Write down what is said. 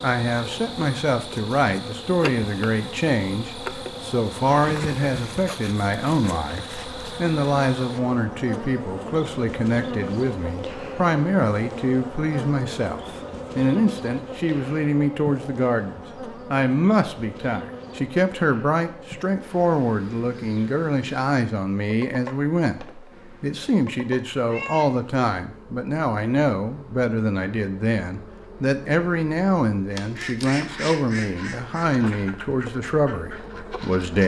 I have set myself to write the story of the great change, so far as it has affected my own life and the lives of one or two people closely connected with me, primarily to please myself. In an instant, she was leading me towards the gardens. I must be tired. She kept her bright, straightforward-looking, girlish eyes on me as we went. It seemed she did so all the time, but now I know, better than I did then, that every now and then she glanced over me and behind me towards the shrubbery. Was dead.